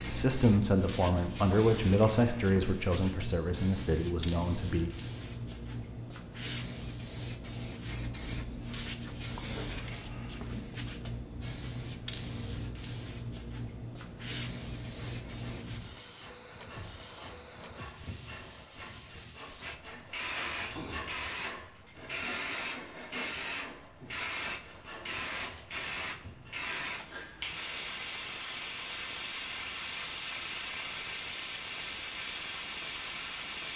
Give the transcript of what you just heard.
The system, said the foreman, under which Middlesex juries were chosen for service in the city was known to be